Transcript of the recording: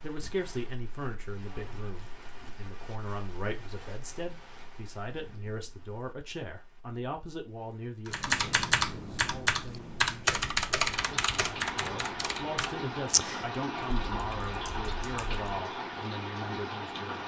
There was scarcely any furniture in the big room. In the corner on the right was a bedstead; beside it, nearest the door, a chair. On the opposite wall near the open door was a small plain lost in the desert. I don't come tomorrow, you'll hear of it all. And then remember these words.